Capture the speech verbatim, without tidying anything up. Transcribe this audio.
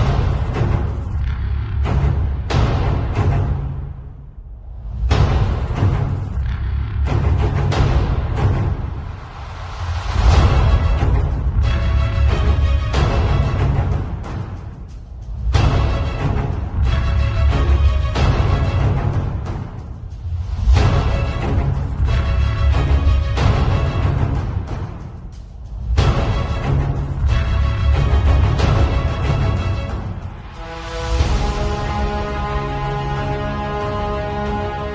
(no speech)